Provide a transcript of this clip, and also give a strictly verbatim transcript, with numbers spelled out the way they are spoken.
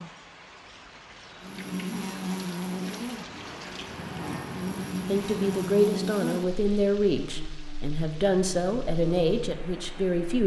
think to be the greatest honor within their reach, and have done so at an age at which very few